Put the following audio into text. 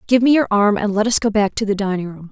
Give me your arm and let us go back to the dining room.